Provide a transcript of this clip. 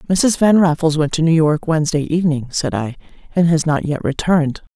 "Mrs. Van Raffles went to New York Wednesday evening," said I, "and has not yet returned."